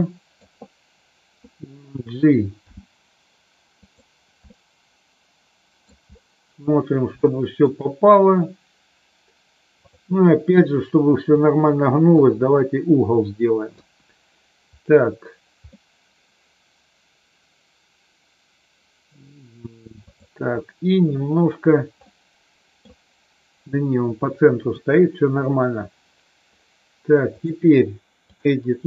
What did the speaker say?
G. Смотрим, чтобы все попало. Ну и опять же, чтобы все нормально гнулось, давайте угол сделаем. Так. Так, и немножко... Да не, он по центру стоит, все нормально. Так, теперь Edit